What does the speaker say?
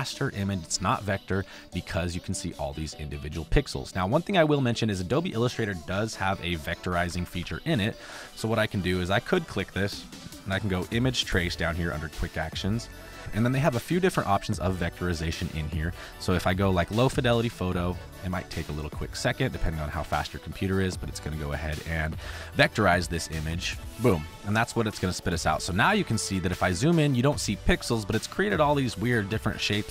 raster image. It's not vector because you can see all these individual pixels. Now, one thing I will mention is Adobe Illustrator does have a vectorizing feature in it. So what I can do is I could click this and I can go image trace down here under quick actions. And then they have a few different options of vectorization in here. So if I go like low fidelity photo, it might take a little quick second depending on how fast your computer is, but it's going to go ahead and vectorize this image. Boom. And that's what it's going to spit us out. So now you can see that if I zoom in, you don't see pixels, but it's created all these weird different shapes